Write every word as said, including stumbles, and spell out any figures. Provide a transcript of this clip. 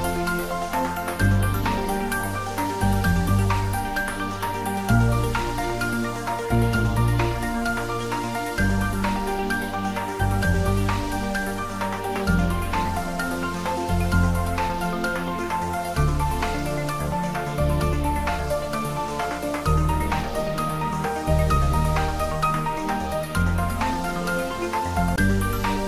(no speech)